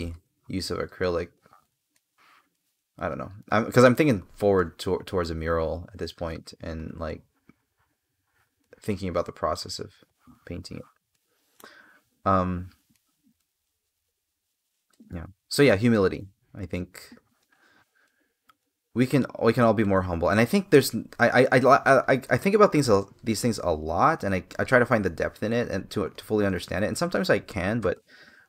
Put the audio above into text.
use of acrylic. I don't know. Because I'm thinking forward towards a mural at this point, and like thinking about the process of painting it. Yeah. So yeah, humility. I think we can all be more humble, and I think there's I think about these things a lot, and I try to find the depth in it and to fully understand it, and sometimes I can, but